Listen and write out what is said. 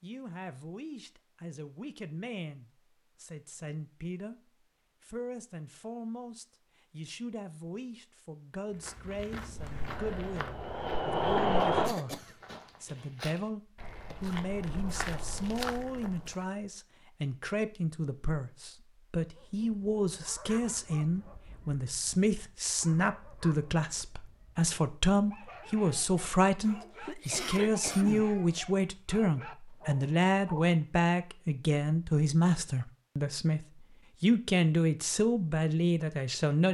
"You have wished as a wicked man," said Saint Peter. "First and foremost, you should have wished for God's grace and goodwill with all my heart," said the devil, who made himself small in a trice and crept into the purse. But he was scarce in when the smith snapped to the clasp. As for Tom, he was so frightened he scarce knew which way to turn, and the lad went back again to his master. The smith: "You can do it so badly that I shall not